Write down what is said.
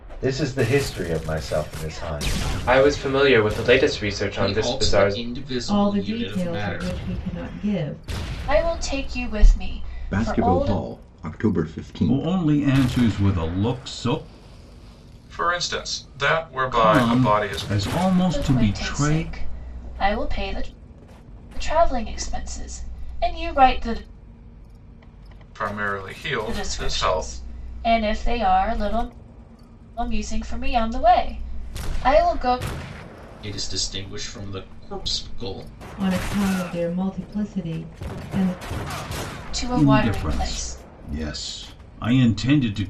This is the history of myself and this hive. I was familiar with the latest research on this bizarre... All the details of which we cannot give. I will take you with me. Basketball Hall, October 15th. Who only answers with a look so... For instance, that whereby a body is... As almost to betray... I will pay the traveling expenses, and you write the... Primarily healed his health. And if they are a little amusing for me on the way, I will go... It is distinguished from the corpse skull. On account of their multiplicity and... To a watering place. Yes, I intended to...